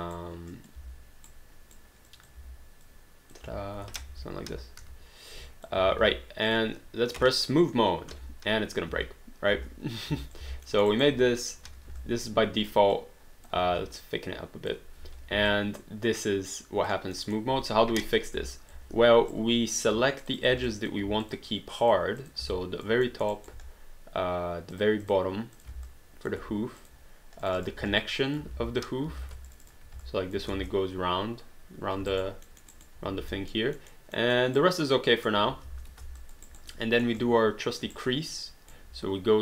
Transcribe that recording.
Something like this. Right, and let's press smooth mode, and it's gonna break, right? So we made this. This is by default. Let's thicken it up a bit, and this is what happens smooth mode. So how do we fix this? Well, we select the edges that we want to keep hard. So the very top, the very bottom for the hoof, the connection of the hoof. So like this one that goes around the thing here, and the rest is okay for now. And then we do our trusty crease. So we go